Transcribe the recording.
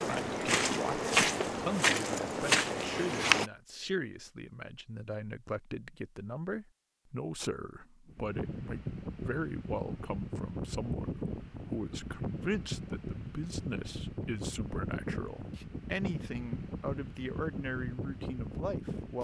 I surely do not seriously imagine that I neglected to get the number. No, sir, but it might very well come from someone who is convinced that the business is supernatural. Anything out of the ordinary routine of life. Well,